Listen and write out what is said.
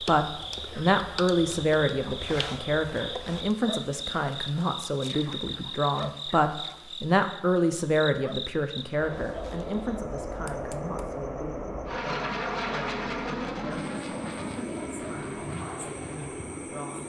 But in that early severity of the Puritan character, an inference of this kind could not so indubitably be drawn.